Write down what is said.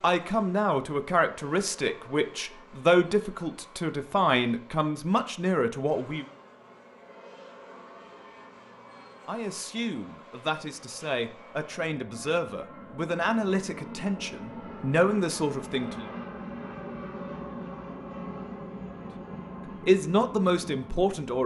I come now to a characteristic which, though difficult to define, comes much nearer to what I assume, that is to say, a trained observer, with an analytic attention, knowing the sort of thing to is not the most important or